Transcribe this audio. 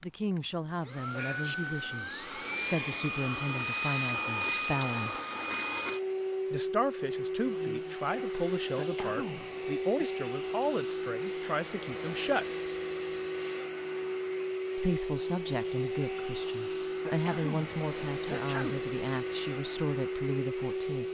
"The king shall have them whenever he wishes," said the superintendent of finances, bowing. The starfish's tube feet try to pull the shells apart. The oyster, with all its strength, tries to keep them shut. Faithful subject and a good Christian. And having once more cast her eyes over the axe, she restored it to Louis XIV.